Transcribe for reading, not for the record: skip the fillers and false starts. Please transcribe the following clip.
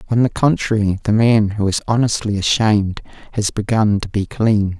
On the contrary, the man who is honestly ashamed has begun to be clean.